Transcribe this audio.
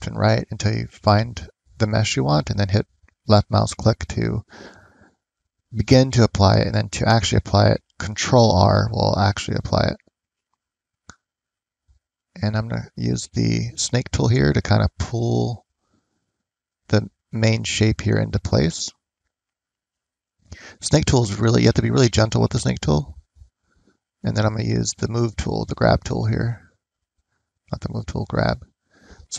and right until you find the mesh you want, and then hit left mouse click to begin to apply it, and then to actually apply it, Control R will actually apply it. And I'm going to use the snake tool here to kind of pull the main shape here into place. Snake tool is really, you have to be really gentle with the snake tool. And then I'm going to use the move tool, the grab tool here. Not the move tool, grab. So